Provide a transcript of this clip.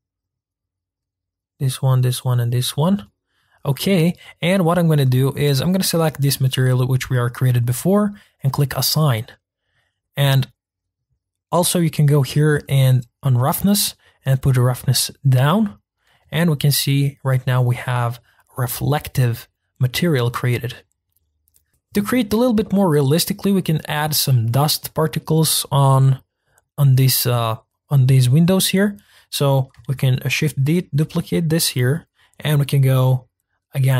This one, and this one. Okay, and what I'm going to do is I'm going to select this material which we are created before and click Assign. And also you can go here and on Roughness and put the roughness down. And we can see right now we have reflective material created. To create a little bit more realistically, we can add some dust particles on these windows here. So we can Shift D, duplicate this here, and we can go again